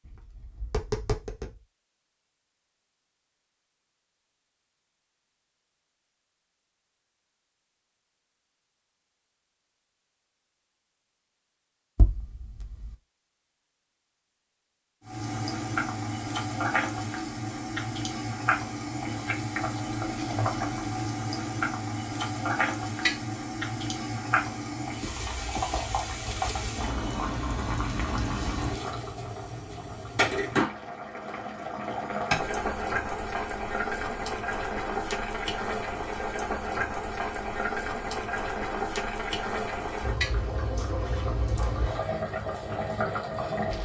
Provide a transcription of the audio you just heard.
(no speech)